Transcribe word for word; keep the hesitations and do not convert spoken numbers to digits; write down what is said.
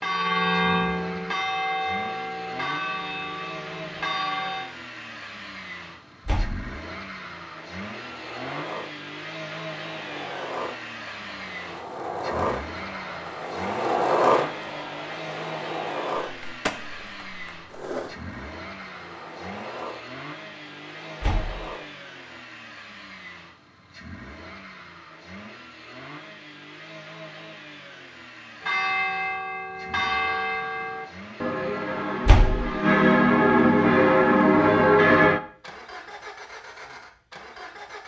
(no speech)